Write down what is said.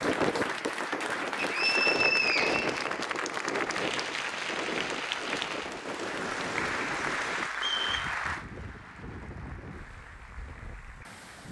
(no speech)